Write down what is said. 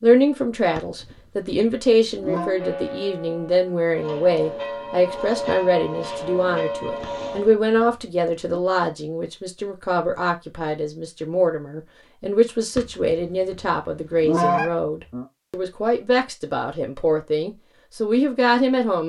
Learning from Traddles that the invitation referred to the evening then wearing away, I expressed my readiness to do honour to it, and we went off together to the lodging which Mr. Micawber occupied as Mr. Mortimer, and which was situated near the top of the Gray's Inn Road. I was quite vexed about him, poor thing, so we have got him at home